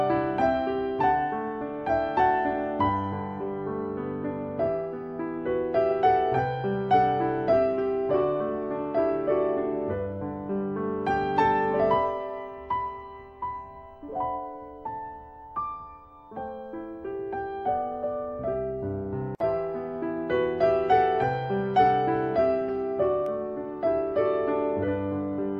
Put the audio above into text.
(no speech)